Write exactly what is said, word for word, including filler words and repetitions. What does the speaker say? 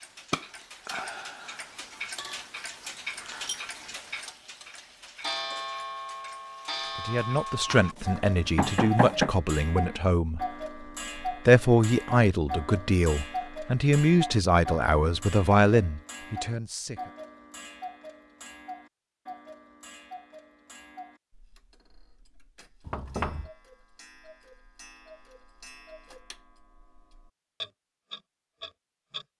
But he had not the strength and energy to do much cobbling when at home. Therefore he idled a good deal, and he amused his idle hours with a violin. He turned sick.